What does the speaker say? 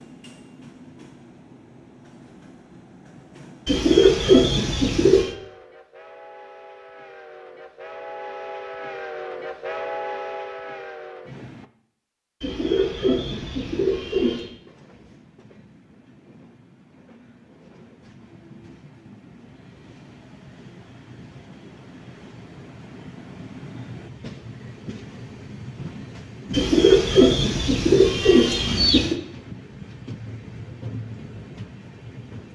(no speech)